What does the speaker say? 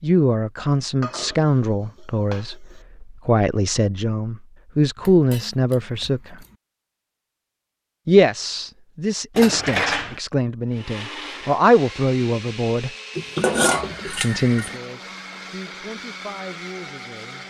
"You are a consummate scoundrel, Torres," quietly said Joam, whose coolness never forsook him. "Yes, this instant," exclaimed Benito, "or I will throw you overboard," continued Torres. "See, 25 years ago,